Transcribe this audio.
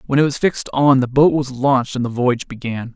When it was fixed on, the boat was launched and the voyage began.